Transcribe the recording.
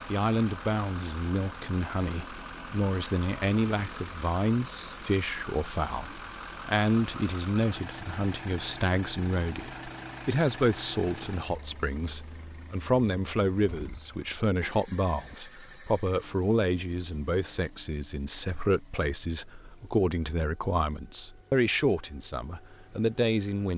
The island abounds in milk and honey, nor is there any lack of vines, fish, or fowl, and it is noted for the hunting of stags and roe deer. It has both salt and hot springs, and from them flow rivers which furnish hot baths, proper for all ages and both sexes, in separate places according to their requirements. Very short in summer, and the days in winter